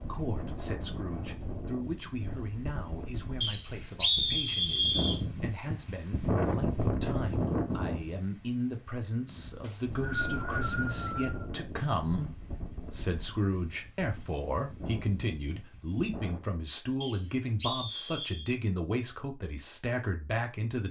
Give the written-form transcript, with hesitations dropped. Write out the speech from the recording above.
"Court," said Scrooge, "through which we hurry now is where my place of occupation is, and has been for a length of time. I am in the presence of the Ghost of Christmas yet to come," said Scrooge. "Therefore," he continued, leaping from his stool, and giving Bob such a dig in the waistcoat that he staggered back into the